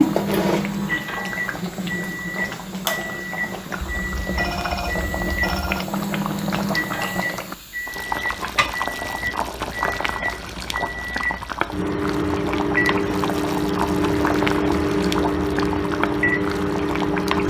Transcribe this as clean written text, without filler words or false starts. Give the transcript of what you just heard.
(no speech)